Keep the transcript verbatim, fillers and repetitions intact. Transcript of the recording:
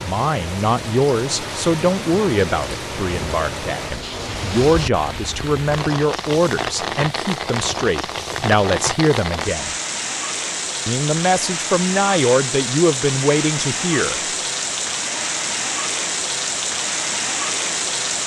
Mine, not yours, so don't worry about it, Brian barked at him. Your job is to remember your orders and keep them straight. Now let's hear them again. In the message from Njord that you have been waiting to hear.